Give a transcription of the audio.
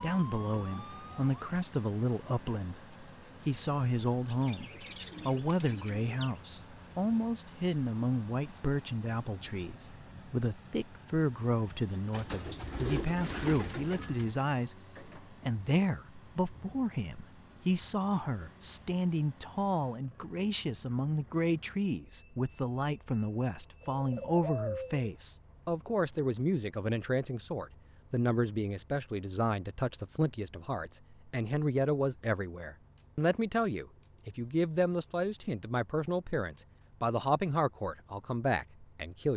Down below him, on the crest of a little upland, he saw his old home, a weather-gray house, almost hidden among white birch and apple trees, with a thick fir grove to the north of it. As he passed through, he lifted his eyes, and there, before him, he saw her, standing tall and gracious among the gray trees, with the light from the west falling over her face. Of course, there was music of an entrancing sort, the numbers being especially designed to touch the flintiest of hearts, and Henrietta was everywhere. And let me tell you, if you give them the slightest hint of my personal appearance, by the hopping Harcourt, I'll come back and kill you.